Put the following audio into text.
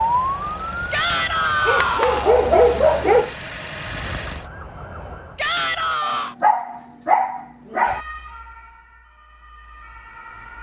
Got him! Got him!